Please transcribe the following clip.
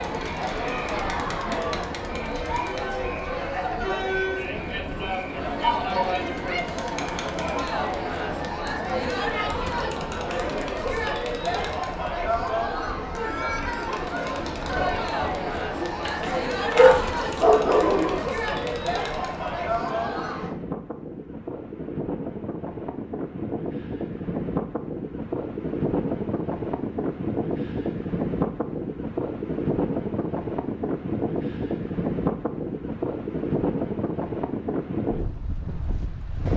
(no speech)